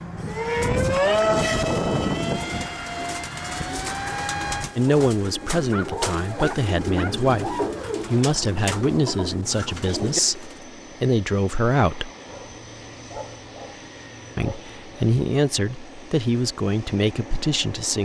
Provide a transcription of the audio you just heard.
And no one was present at the time but the headman's wife. You must have had witnesses in such a business, and they drove her out. And he answered that he was going to make a petition to